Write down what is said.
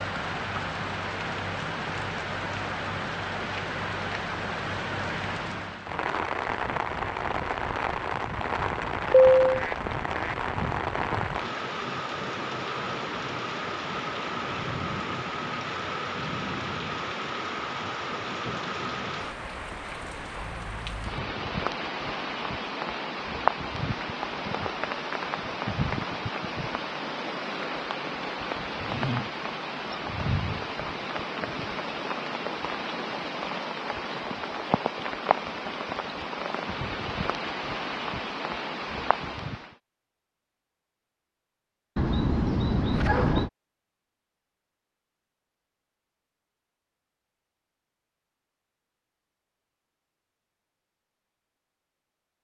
(no speech)